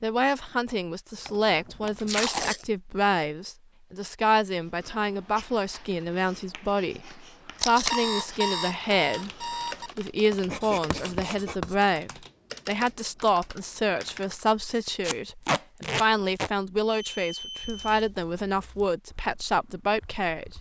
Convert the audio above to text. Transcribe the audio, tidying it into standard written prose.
Their way of hunting was to select one of the most active braves, and disguise him by tying a buffalo skin around his body, fastening the skin of the head, with ears and horns, over the head of the brave. They had to stop and search for a substitute, and finally found willow trees which provided them with enough wood to patch up the boat carriage.